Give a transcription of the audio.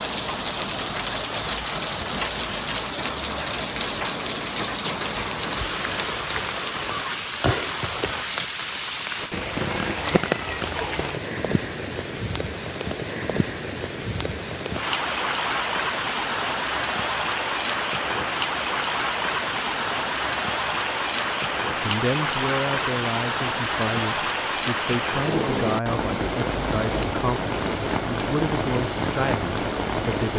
Condemned to wear out their lives in confinement, which they try to beguile by the exercise of accomplishments which would have adorned society, but they